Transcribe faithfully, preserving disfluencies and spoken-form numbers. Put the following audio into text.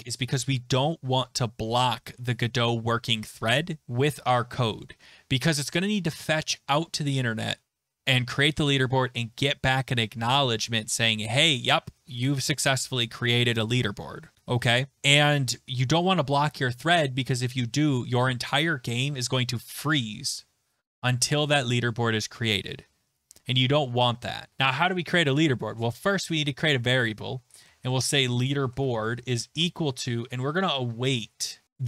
is because we don't want to block the Godot working thread with our code, because it's going to need to fetch out to the internet and create the leaderboard and get back an acknowledgement saying, hey, yep, you've successfully created a leaderboard. Okay. And you don't want to block your thread, because if you do, your entire game is going to freeze until that leaderboard is created. And you don't want that. Now, how do we create a leaderboard? Well, first we need to create a variable, and we'll say leaderboard is equal to, and we're going to await